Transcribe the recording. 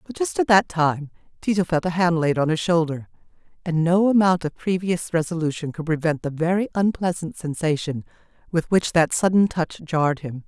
But just at that time, Tito felt a hand laid on his shoulder, and no amount of previous resolution could prevent the very unpleasant sensation with which that sudden touch jarred him.